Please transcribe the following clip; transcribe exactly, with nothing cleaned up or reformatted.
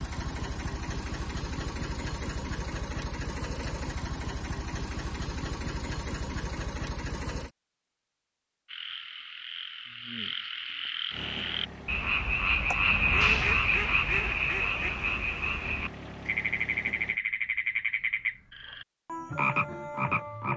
(no speech)